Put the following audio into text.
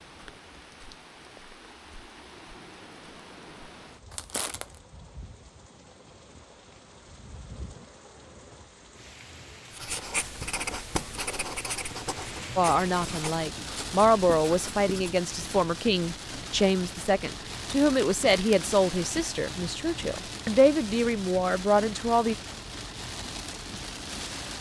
Are not unlike. Marlborough was fighting against his former king, James II, to whom it was said he had sold his sister, Miss Churchill. David Dirry Moir brought into all the